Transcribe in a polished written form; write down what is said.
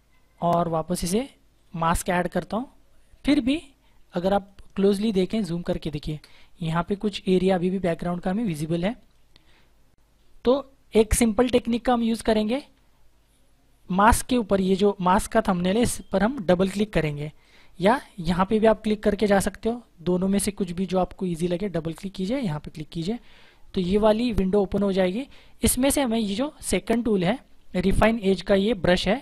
और वापस इसे मास्क ऐड करता हूँ। फिर भी अगर आप क्लोजली देखें, जूम करके देखिए, यहाँ पे कुछ एरिया अभी भी बैकग्राउंड का हमें विजिबल है। तो एक सिंपल टेक्निक का हम यूज करेंगे। मास्क के ऊपर ये जो मास्क का थंबनेल है इस पर हम डबल क्लिक करेंगे, या यहाँ पे भी आप क्लिक करके जा सकते हो, दोनों में से कुछ भी जो आपको इजी लगे। डबल क्लिक कीजिए, यहाँ पे क्लिक कीजिए, तो ये वाली विंडो ओपन हो जाएगी। इसमें से हमें ये जो सेकंड टूल है रिफाइन एज का ये ब्रश है,